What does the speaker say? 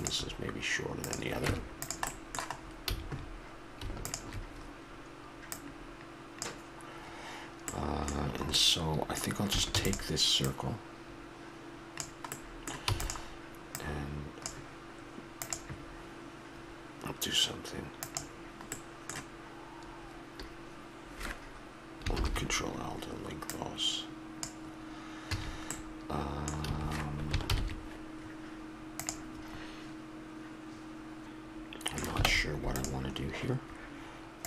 This is maybe shorter than the other. And so I think I'll just take this circle and I'll do something. Control L to link those. I'm not sure what I want to do here.